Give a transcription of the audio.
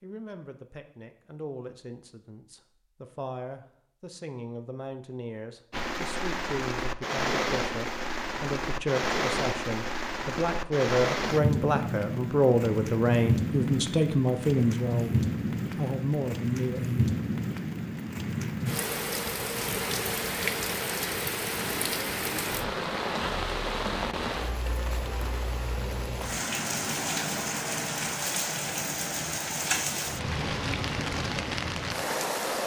He remembered the picnic and all its incidents, the fire, the singing of the mountaineers, the sweet dreams of becoming a bishop and of the church procession, the Black River grown blacker and broader with the rain. You've mistaken my feelings well. I'll have more of them near.